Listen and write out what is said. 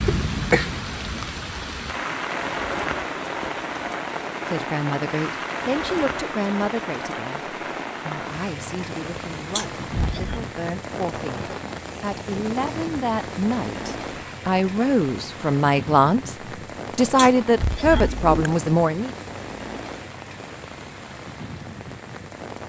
said Grandmother Goat. Then she looked at Grandmother Goat again, and her eyes seemed to be looking right at that little burnt forefinger. At 11 that night I rose from my glance, decided that Herbert's problem was the more immediate.